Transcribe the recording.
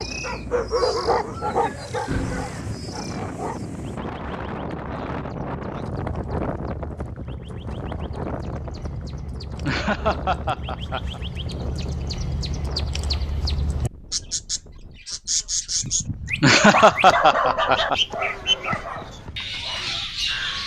(no speech)